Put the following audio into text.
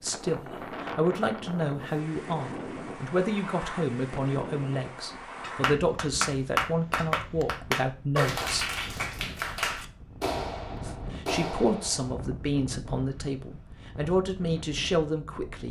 Still, I would like to know how you are, and whether you got home upon your own legs, for the doctors say that one cannot walk without notes. She poured some of the beans upon the table, and ordered me to shell them quickly